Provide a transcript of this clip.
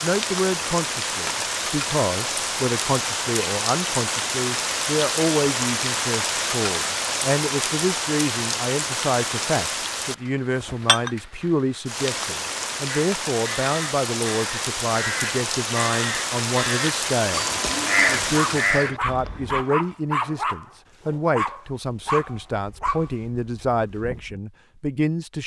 Note the word consciously, because, whether consciously or unconsciously, we are always using first cause. And it was for this reason I emphasize the fact that the universal mind is purely subjective, and therefore bound by the laws which apply to subjective mind on whatever scale. The spiritual prototype is already in existence, and wait till some circumstance pointing in the desired direction begins to